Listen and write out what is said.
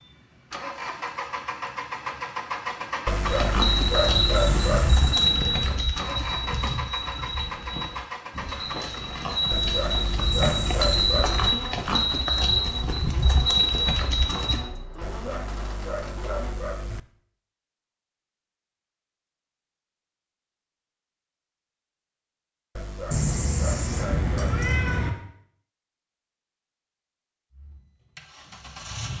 (no speech)